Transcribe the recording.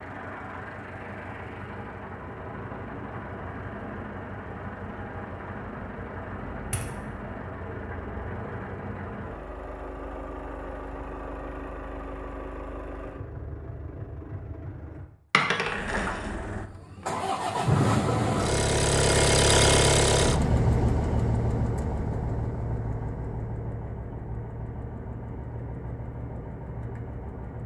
(no speech)